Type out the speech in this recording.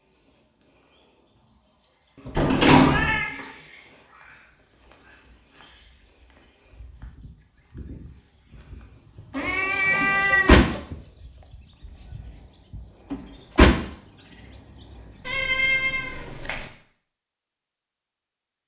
(no speech)